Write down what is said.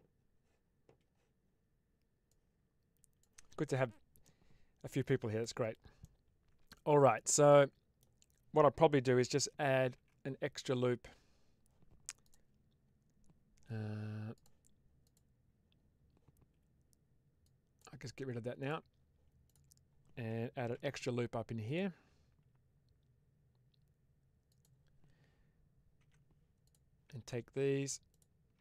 Good to have a few people here. That's great. All right, so what I'll probably do is just add an extra loop. I'll just get rid of that now and add an extra loop up in here. And take these